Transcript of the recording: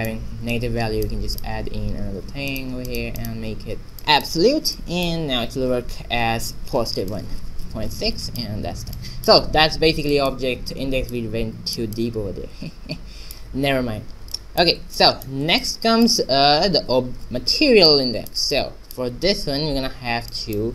having negative value, you can just add in another thing over here and make it absolute, and now it will work as positive 1.6, and that's done. So that's basically object index. We went too deep over there. Never mind. Okay, so next comes the material index. So for this one, we're gonna have to